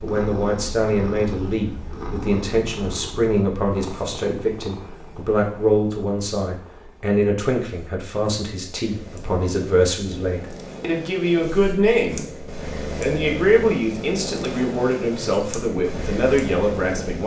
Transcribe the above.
When the white stallion made a leap with the intention of springing upon his prostrate victim, the black rolled to one side and in a twinkling had fastened his teeth upon his adversary's leg. It'd give you a good name. And the agreeable youth instantly rewarded himself for the whip with another yell of rasping.